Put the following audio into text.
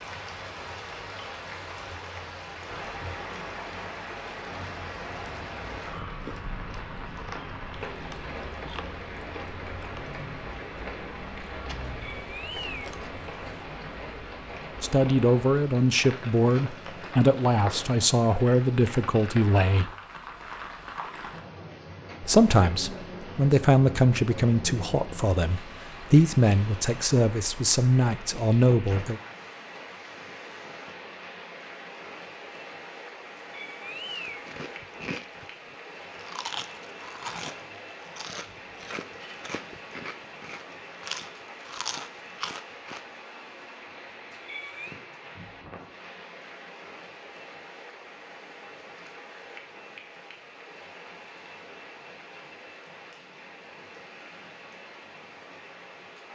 Studied over it on shipboard, and at last I saw where the difficulty lay. Sometimes, when they found the country becoming too hot for them, these men would take service with some knight or noble that